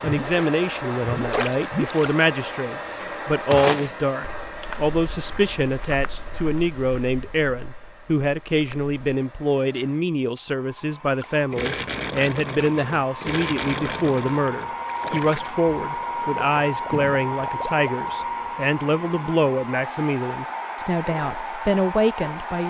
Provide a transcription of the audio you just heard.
An examination went on that night before the magistrates, but all was dark, although suspicion attached to a negro named Aaron, who had occasionally been employed in menial services by the family, and had been in the house immediately before the murder. He rushed forward, with eyes glaring like a tiger's, and leveled a blow at Maximilian. "No doubt been awakened by